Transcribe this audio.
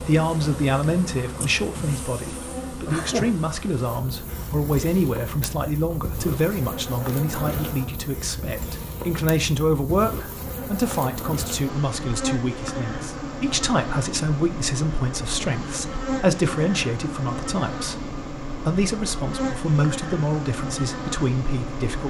The arms of the Alimentive are short from his body, but the extreme muscular's arms are always anywhere from slightly longer to very much longer than his height would lead you to expect. Inclination to overwork and to fight constitute the muscular's two weakest links. Each type has its own weaknesses and points of strengths, as differentiated from other types, and these are responsible for most of the moral differences between people. Difficult